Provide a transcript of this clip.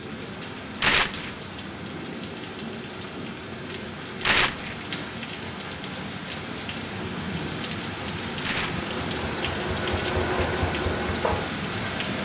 (no speech)